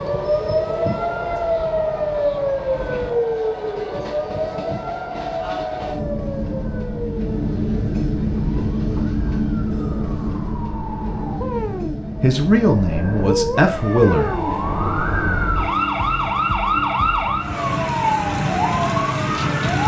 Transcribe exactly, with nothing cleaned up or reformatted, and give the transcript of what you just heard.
His real name was F. Willer.